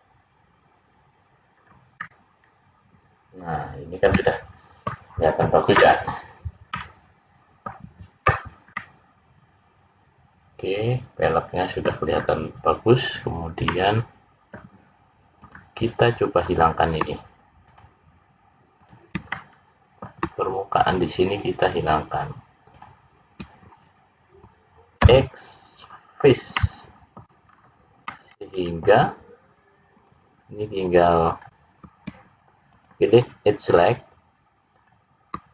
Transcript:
Nah, ini kan sudah kelihatan bagus ya. Oke, peleknya sudah kelihatan bagus. Kemudian kita coba hilangkan ini. Permukaan di sini kita hilangkan. X-Face. Sehingga ini tinggal pilih Edge Select.